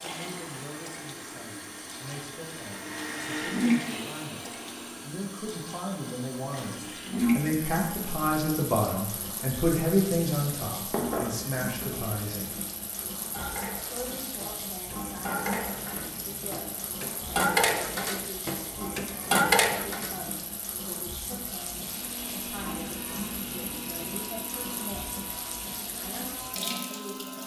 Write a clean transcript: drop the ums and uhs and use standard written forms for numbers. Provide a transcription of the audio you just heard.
They couldn't find it when they wanted it. And they packed the pies at the bottom and put heavy things on top and smashed the pies in.